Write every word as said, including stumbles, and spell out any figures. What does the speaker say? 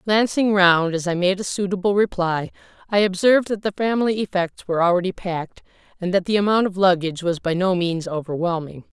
Glancing round as I made a suitable reply, I observed that the family effects were already packed, and that the amount of luggage was by no means overwhelming.